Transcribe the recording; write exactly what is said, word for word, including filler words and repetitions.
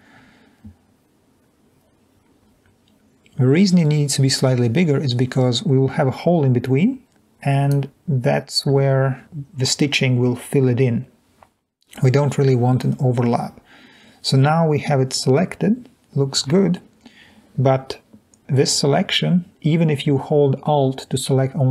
The reason it needs to be slightly bigger is because we will have a hole in between, and that's where the stitching will fill it in. We don't really want an overlap. So now we have it selected, looks good, but this selection, even if you hold Alt to select only